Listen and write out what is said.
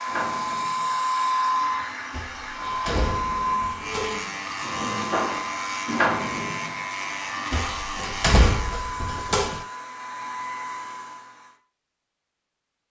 (no speech)